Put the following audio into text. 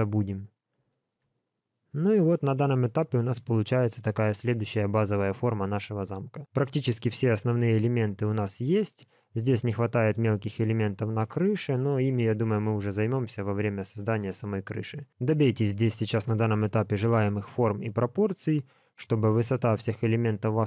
забудем. Ну и вот на данном этапе у нас получается такая следующая базовая форма нашего замка. Практически все основные элементы у нас есть. Здесь не хватает мелких элементов на крыше, но ими, я думаю, мы уже займемся во время создания самой крыши. Добейте здесь сейчас на данном этапе желаемых форм и пропорций, чтобы высота всех элементов у вас